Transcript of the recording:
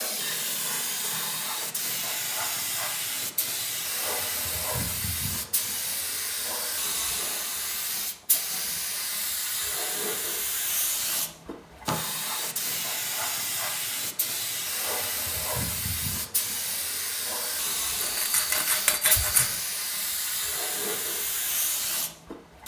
(no speech)